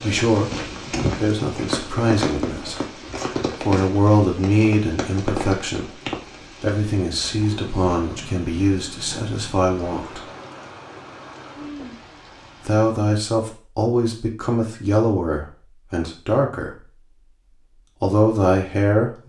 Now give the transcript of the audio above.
be sure, there's nothing surprising in this. For in a world of need and imperfection, everything is seized upon which can be used to satisfy want. Thou thyself always becometh yellower and darker, although thy hair